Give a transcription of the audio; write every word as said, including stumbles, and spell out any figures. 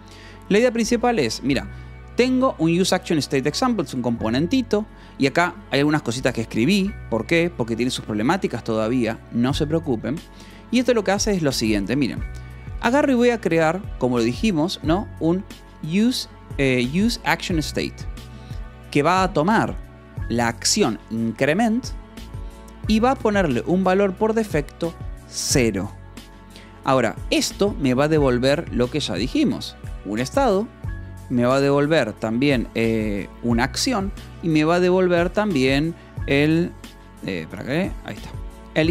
La idea principal es, mira, tengo un useActionStateExample, es un componentito, y acá hay algunas cositas que escribí. ¿Por qué? Porque tiene sus problemáticas todavía, no se preocupen. Y esto lo que hace es lo siguiente, miren. Agarro y voy a crear, como lo dijimos, ¿no? Un use, eh, useActionState, que va a tomar la acción increment y va a ponerle un valor por defecto cero. Ahora, esto me va a devolver lo que ya dijimos, un estado, me va a devolver también eh, una acción y me va a devolver también el, eh, ¿para qué? Ahí está,